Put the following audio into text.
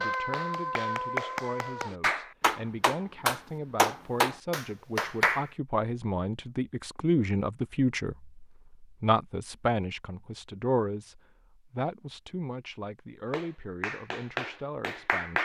determined again to destroy his notes, and began casting about for a subject which would occupy his mind to the exclusion of the future. Not the Spanish conquistadores. That was too much like the early period of interstellar expansion.